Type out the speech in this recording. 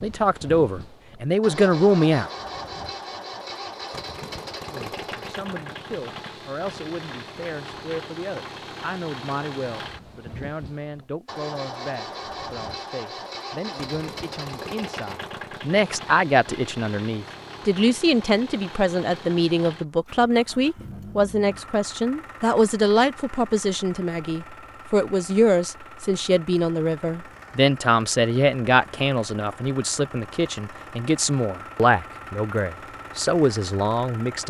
They talked it over, and they was gonna rule me out. Somebody killed, or else it wouldn't be fair and square for the others. I knowed mighty well that a drowned man don't float on his back, but on his face. Then it begun to itch on the inside. Next, I got to itching underneath. Did Lucy intend to be present at the meeting of the book club next week? Was the next question. That was a delightful proposition to Maggie, for it was yours since she had been on the river. Then Tom said he hadn't got candles enough and he would slip in the kitchen and get some more. Black, no gray. So was his long, mixed